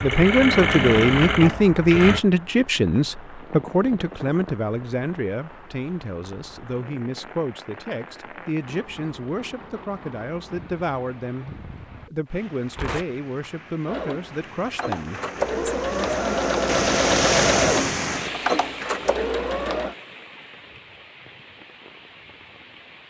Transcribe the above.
The penguins of today make me think of the ancient Egyptians. According to Clement of Alexandria, Taine tells us, though he misquotes the text, the Egyptians worshipped the crocodiles that devoured them. The penguins today worship the motors that crush them.